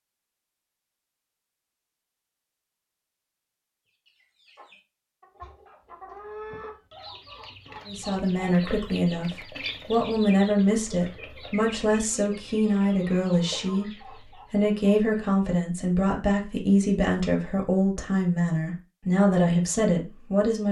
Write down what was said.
They saw the manner quickly enough. What woman ever missed it, much less so keen-eyed a girl as she? And it gave her confidence and brought back the easy banter of her old-time manner. Now that I have said it, what is my